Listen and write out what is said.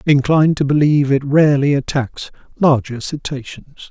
inclined to believe it rarely attacks larger cetaceans.